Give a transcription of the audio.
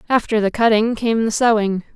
After the cutting came the sewing.